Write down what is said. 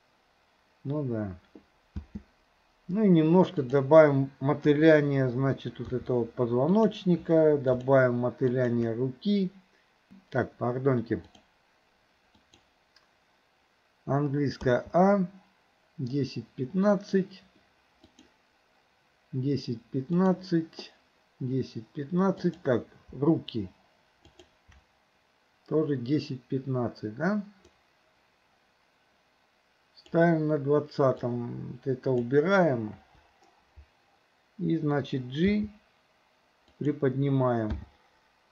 Ну да. Ну и немножко добавим мотыляние, значит, вот этого позвоночника. Добавим мотыляние руки. Так, пардоньте. Английская А. 10-15. 10-15. 10-15. Так, руки. Тоже 10-15, да? Ставим на 20-м. Это убираем. И значит G приподнимаем.